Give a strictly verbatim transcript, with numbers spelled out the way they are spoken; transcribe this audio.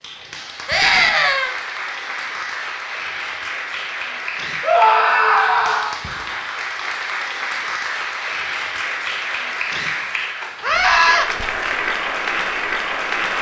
(no speech)